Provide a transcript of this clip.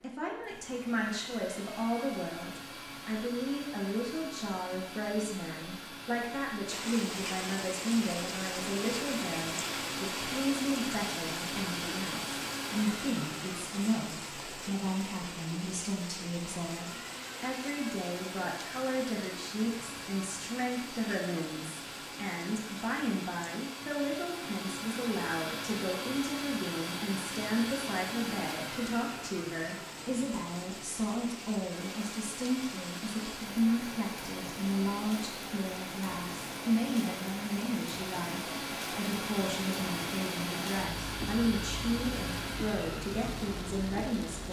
If I might take my choice of all the world, I believe a little jar of rosemary, like that which bloomed in my mother's window when I was a little girl, would please me better than anything else. You think it's enough, Madame Catherine distinctly observed. Every day brought color to her cheeks and strength to her limbs, and by the little prince was allowed to go into her room and stand beside her bed to talk to her. Isabel saw it all as distinctly as it could be reflected in a large, clear glass, made of her name she liked, and a portion of my favorite dress, I would chew and throw to get things in readiness for